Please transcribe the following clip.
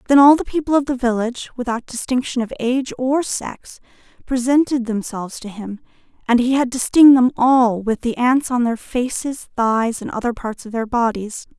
Then all the people of the village, without distinction of age or sex, presented themselves to him, and he had to sting them all with the ants on their faces, thighs, and other parts of their bodies.